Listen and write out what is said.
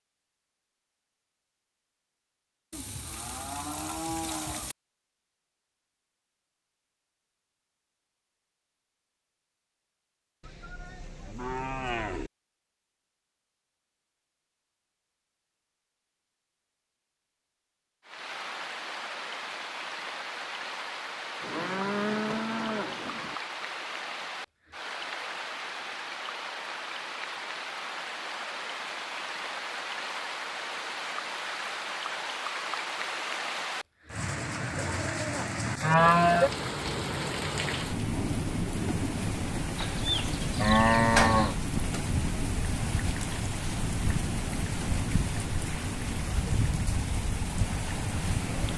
(no speech)